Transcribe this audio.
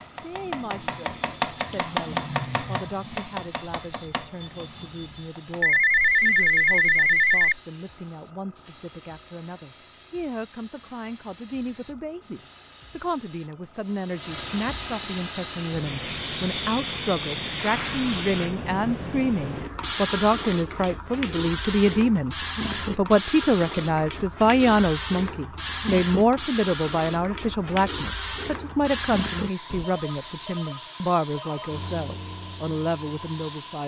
"Say, maestro," said Nello, while the doctor had his lathered face turned towards the group near the door, eagerly holding out his box and lifting out one specific after another, "here comes the crying contadina with her baby." The contadina, with sudden energy, snatched off the encircling linen, when out struggled, scratching, grinning, and screaming, what the doctor in his fright fully believed to be a demon, but what Tito recognised as Vaiano's monkey, made more formidable by an artificial blackness, such as might have come from hasty rubbing up the chimney. "Barbers like yourself, on a level with the noble sire.